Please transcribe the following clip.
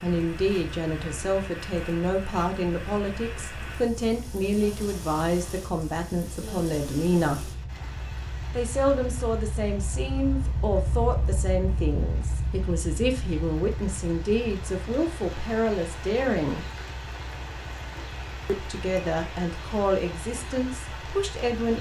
And indeed, Janet herself had taken no part in the politics, content merely to advise the combatants upon their demeanour. They seldom saw the same scenes or thought the same things. It was as if he were witnessing deeds of wilful, perilous daring. Put together and call existence pushed Edwin